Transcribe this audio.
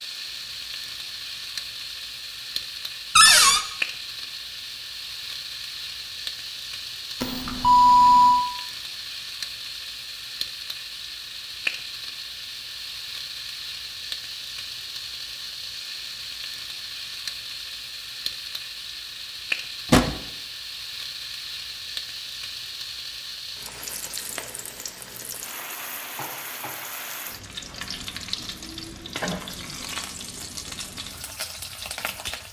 (no speech)